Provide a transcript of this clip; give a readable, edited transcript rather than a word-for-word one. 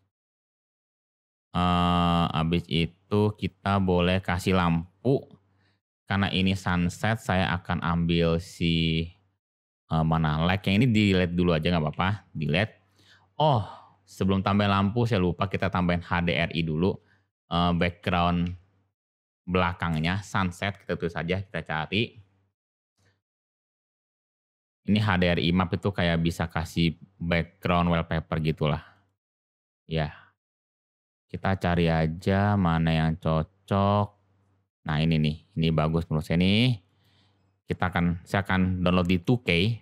Habis itu kita boleh kasih lampu. Karena ini sunset, saya akan ambil si mana light. Yang ini di LED dulu aja nggak apa-apa, di LED. Oh, sebelum tambah lampu saya lupa kita tambahin HDRI dulu. Background belakangnya sunset, kita tulis saja, kita cari. Ini HDRI map itu kayak bisa kasih background wallpaper gitulah. Ya, kita cari aja mana yang cocok. Nah ini nih, ini bagus menurut saya nih. Saya akan download di 2K.